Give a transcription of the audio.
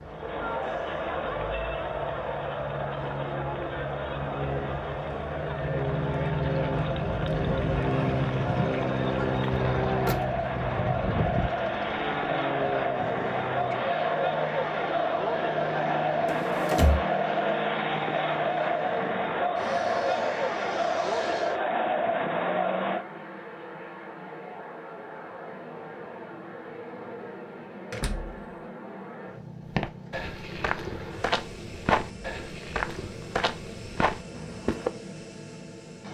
(no speech)